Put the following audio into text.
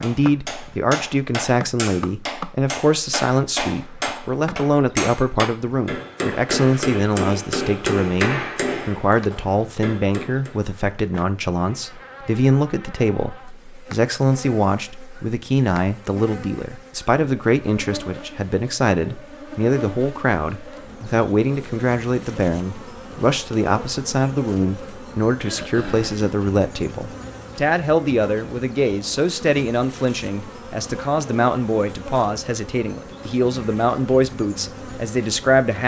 Indeed, the Archduke and Saxon lady, and of course the silent suite, were left alone at the upper part of the room. "Your Excellency then allows the stake to remain?" inquired the tall, thin banker, with affected nonchalance. Vivian looked at the table. His Excellency watched, with a keen eye, the little dealer. In spite of the great interest which had been excited, nearly the whole crowd, without waiting to congratulate the Baron, rushed to the opposite side of the room in order to secure places at the roulette table. Tad held the other with a gaze so steady and unflinching as to cause the mountain boy to pause hesitatingly. The heels of the mountain boy's boots, as they described a